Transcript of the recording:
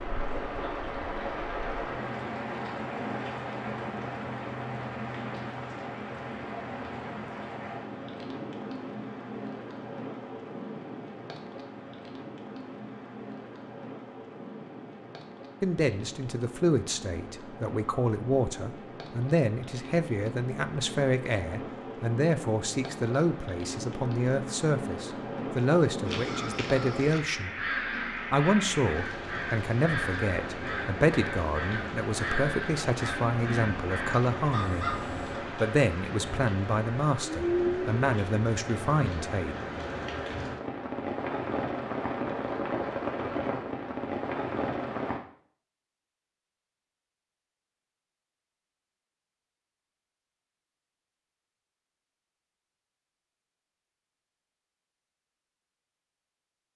Condensed into the fluid state, that we call it water, and then it is heavier than the atmospheric air and therefore seeks the low places upon the Earth's surface, the lowest of which is the bed of the ocean. I once saw, and can never forget, a bedded garden that was a perfectly satisfying example of colour harmony, but then it was planned by the master, a man of the most refined taste.